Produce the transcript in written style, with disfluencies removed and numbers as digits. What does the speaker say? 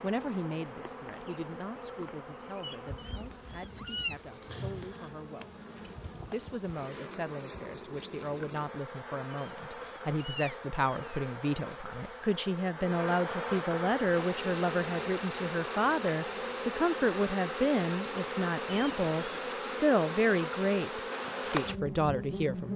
Whenever he made this threat, he did not scruple to tell her that the house had to be kept up solely for her wealth. This was a mode of settling affairs to which the Earl would not listen for a moment, had he possessed the power of putting a veto upon it. Could she have been allowed to see the letter which her lover had written to her father, the comfort would have been, if not ample, still very great. Speech for a daughter to hear from